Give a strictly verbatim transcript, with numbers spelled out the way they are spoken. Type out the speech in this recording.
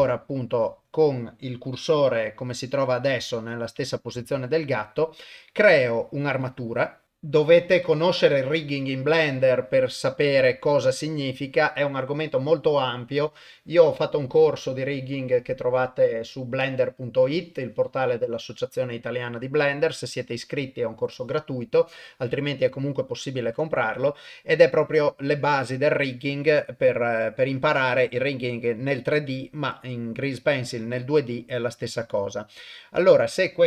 ora appunto con il cursore come si trova adesso nella stessa posizione del gatto, creo un'armatura. Dovete conoscere il rigging in Blender per sapere cosa significa, è un argomento molto ampio. Io ho fatto un corso di rigging che trovate su blender punto it, il portale dell'Associazione Italiana di Blender. Se siete iscritti è un corso gratuito, altrimenti è comunque possibile comprarlo, ed è proprio le basi del rigging per, per imparare il rigging nel tre D, ma in Grease Pencil nel due D è la stessa cosa. Allora, se